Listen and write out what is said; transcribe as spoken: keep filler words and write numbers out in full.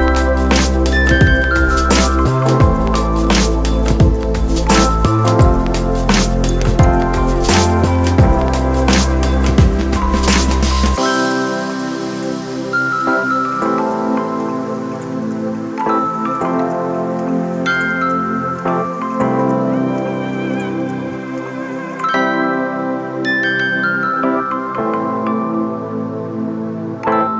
(no speech)